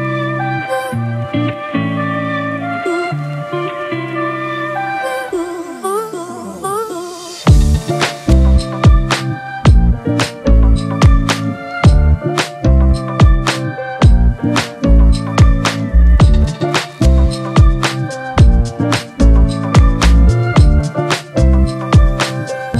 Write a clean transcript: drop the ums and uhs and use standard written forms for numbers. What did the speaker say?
(no speech)